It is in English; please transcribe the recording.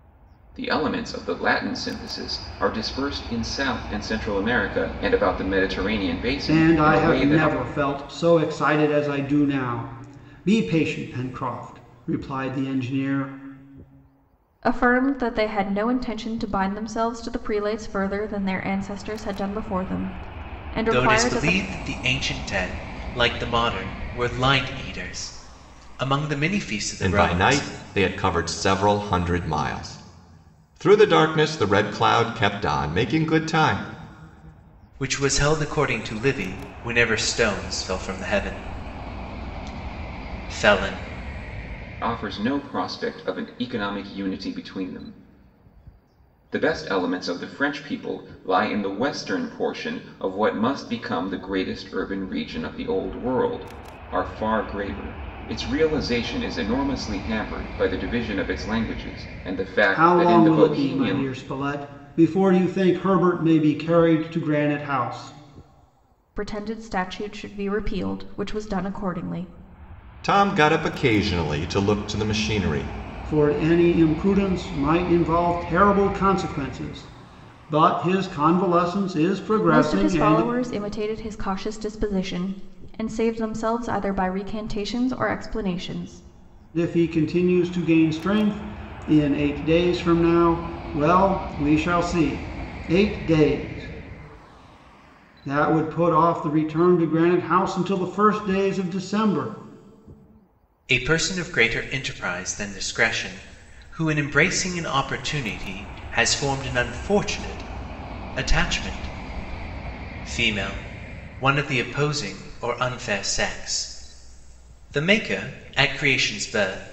The elements of the Latin synthesis are dispersed in South and Central America and about the Mediterranean basin. And I have never felt so excited as I do now. Be patient, Pencroft, replied the engineer. Affirmed that they had no intention to bind themselves to the prelates further than their ancestors had done before them, and though it is believed that the ancient dead, like the modern, were light eaters. Among the many feasts of the Romans, and by night they had covered several hundred miles. Through the darkness the Red Cloud kept on, making good time, which was held according to Livy whenever stones fell from the heaven. Felon offers no prospect of an economic unity between them. The best elements of the French people lie in the western portion of what must become the greatest urban region of the Old World, are far greater. Its realization is enormously hampered by the division of its languages and the fact that in the Bohemian... How long will it be, my dear Spilett, before you think Herbert may be carried to Granite House? Pretended statute should be repealed, which was done accordingly. Tom got up occasionally to look to the machinery. For any imprudence might involve terrible consequences. But his convalescence is progressing. Most of his followers imitated his cautious disposition, and saved themselves either by recantations or explanations. If he continues to gain strength, in 8 days from now, well, we shall see. 8 days. That would put off the return to Granite House until the first days of December. A person of greater enterprise than discretion, who in embracing an opportunity has formed an unfortunate attachment. Female, one of the opposing or unfair sex. The Maker, at creation's birth,